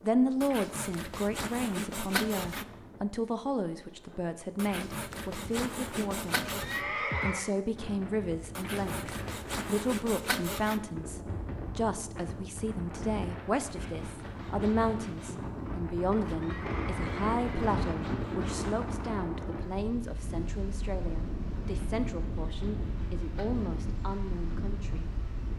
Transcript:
Then the Lord sent great rains upon the earth, until the hollows which the birds had made were filled with water, and so became rivers and lakes, little brooks and fountains, just as we see them today. West of this are the mountains, and beyond them is a high plateau which slopes down to the plains of Central Australia. This central portion is an almost unknown country,